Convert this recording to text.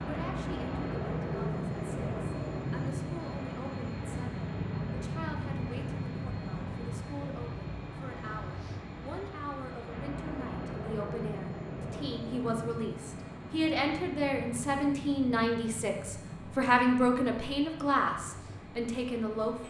but actually entered the printing office at 6, and the school only opened at 7. The child had to wait in the courtyard for the school to open for an hour. 1 hour of a winter night in the open air. 17, he was released. He had entered there in 1796 for having broken a pane of glass and taken a loaf